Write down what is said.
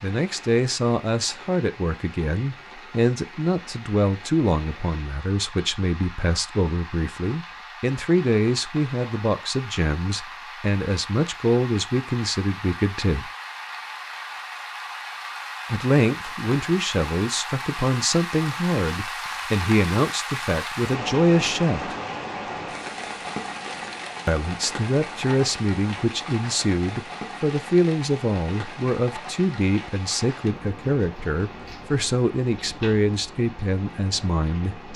The next day saw us hard at work again, and not to dwell too long upon matters which may be passed over briefly, in 3 days we had the box of gems, and as much gold as we considered we could take. At length, Wintry's shovels struck upon something hard, and he announced the fact with a joyous shout. Silence the rapturous meeting which ensued, for the feelings of all were of too deep and sacred a character for so inexperienced a pen as mine